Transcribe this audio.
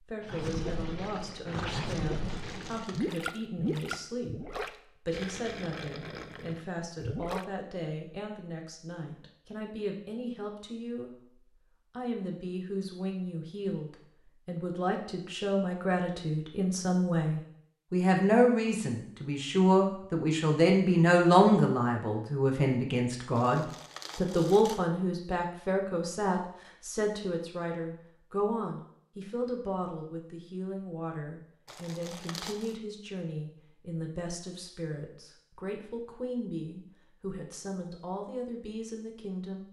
Ferko was at a loss to understand how he could have eaten in his sleep, but he said nothing, and fasted all that day and the next night. "Can I be of any help to you? I am the bee whose wing you healed, and would like to show my gratitude in some way." "We have no reason to be sure that we shall then be no longer liable to offend against God." But the wolf on whose back Ferko sat said to its rider, "Go on." He filled a bottle with the healing water, and then continued his journey in the best of spirits. Grateful Queen Bee, who had summoned all the other bees in the kingdom